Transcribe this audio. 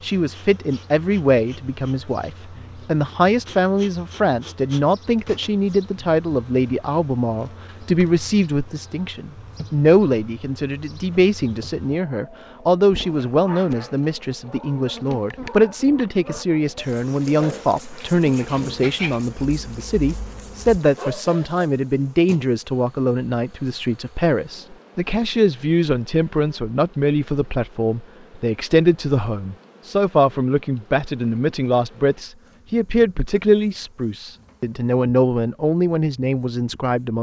She was fit in every way to become his wife, and the highest families of France did not think that she needed the title of Lady Albemarle to be received with distinction. No lady considered it debasing to sit near her, although she was well known as the mistress of the English lord. But it seemed to take a serious turn when the young fop, turning the conversation on the police of the city, said that for some time it had been dangerous to walk alone at night through the streets of Paris. The cashier's views on temperance were not merely for the platform, they extended to the home. So far from looking battered and emitting last breaths, he appeared particularly spruce. To know a nobleman only when his name was inscribed among